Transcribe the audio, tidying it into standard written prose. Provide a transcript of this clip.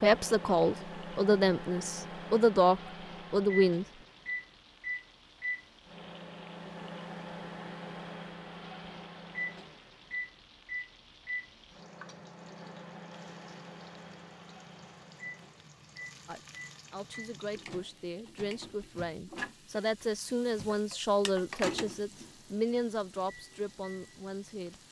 Perhaps the cold, or the dampness, or the dark, or the wind. I'll choose a great bush there, drenched with rain, so that as soon as one's shoulder touches it, millions of drops drip on one's head,